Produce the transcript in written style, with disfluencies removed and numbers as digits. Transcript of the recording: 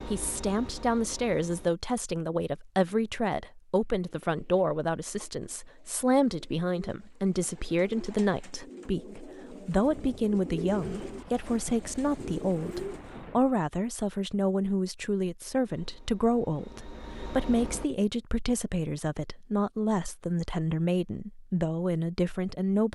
He stamped down the stairs as though testing the weight of every tread, opened the front door without assistance, slammed it behind him, and disappeared into the night. Speak. Though it begin with the young, yet forsakes not the old, or rather suffers no one who is truly its servant to grow old, but makes the aged participators of it not less than the tender maiden, though in a different and nobler